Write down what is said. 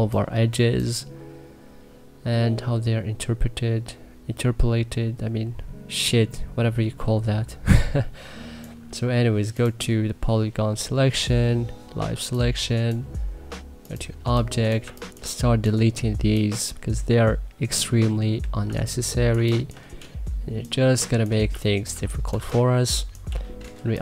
of our edges and how they are interpolated, I mean, shit, whatever you call that. So anyways, go to the polygon selection, live selection, go to object, start deleting these because they are extremely unnecessary and it's just gonna make things difficult for us. We